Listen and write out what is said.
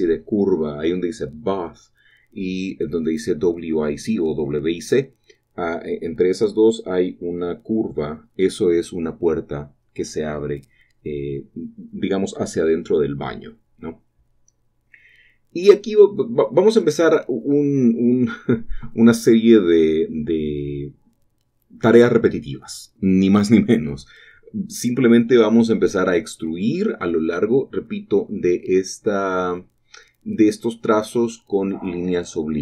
de curva, hay donde dice bath y donde dice WIC o WIC. Entre esas dos hay una curva. Eso es una puerta que se abre, digamos, hacia adentro del baño, ¿no? Y aquí vamos a empezar una serie de tareas repetitivas, ni más ni menos. Simplemente vamos a empezar a extruir a lo largo, repito, de estos trazos con líneas oblicuas.